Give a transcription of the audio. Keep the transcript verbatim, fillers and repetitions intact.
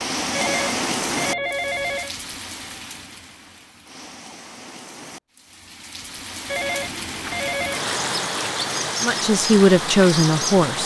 Much as he would have chosen a horse,